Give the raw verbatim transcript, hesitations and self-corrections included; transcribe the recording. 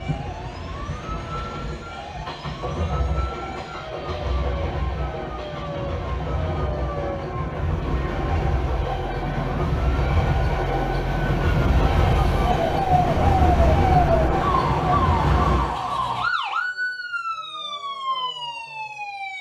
(no speech)